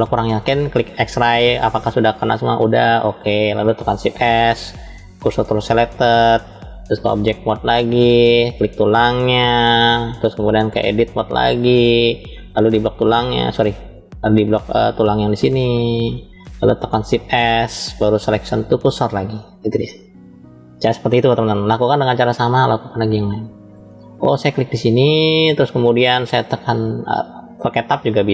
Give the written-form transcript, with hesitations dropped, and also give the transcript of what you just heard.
Kalau kurang yakin, klik X-ray, apakah sudah kena semua? Udah, oke. Lalu tekan Shift S, cursor terus selected, terus ke object mode lagi, klik tulangnya, terus kemudian ke edit mode lagi, lalu di blok tulangnya, di blok tulang yang di sini, lalu tekan Shift S, baru selection to cursor lagi, gitu dia. Cara seperti itu teman-teman. Lakukan dengan cara sama, lakukan lagi yang lain. Oh, saya klik di sini, terus kemudian saya tekan pakai tab juga bisa.